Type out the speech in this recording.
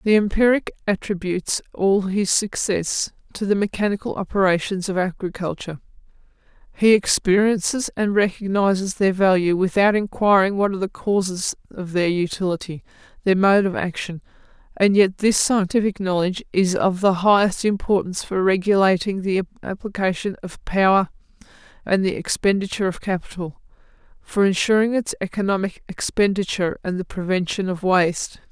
The empiric attributes all his success to the mechanical operations of agriculture. He experiences and recognizes their value without inquiring what are the causes of their utility, their mode of action, and yet this scientific knowledge is of the highest importance for regulating the application of power and the expenditure of capital, for ensuring its economic expenditure and the prevention of waste.